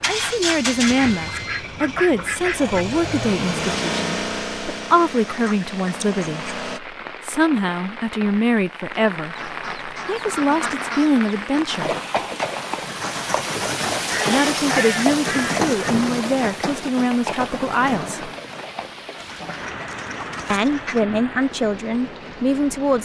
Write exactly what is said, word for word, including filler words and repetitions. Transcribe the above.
I see marriage as a man must. A good, sensible, workaday institution, but awfully curving to one's liberty. Somehow, after you're married forever, life has lost its feeling of adventure. Now to think it has really come true, and you are there, coasting around those tropical isles. Men, women, and children moving towards